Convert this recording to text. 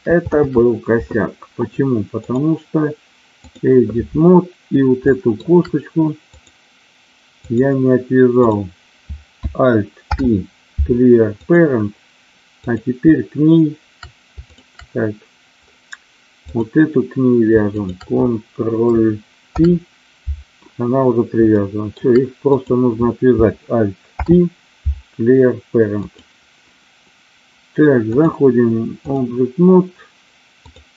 Это был косяк. Почему? Потому что Edit Mode и вот эту косточку я не отвязал. Alt-P Clear Parent. А теперь к ней, так, вот эту к ней вяжем. Ctrl-P. Она уже привязана. Все, их просто нужно отвязать. Alt-P Clear Parent. Так, заходим в Object Mode.